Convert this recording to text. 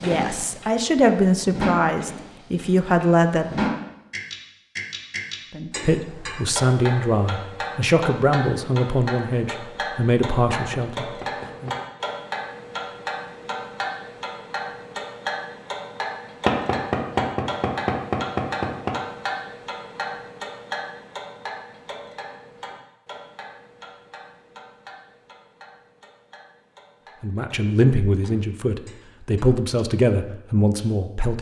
Yes, I should have been surprised if you had let that happen. The pit was sandy and dry. A shock of brambles hung upon one hedge and made a partial shelter. And Matcham limping with his injured foot, they pulled themselves together and once more pelted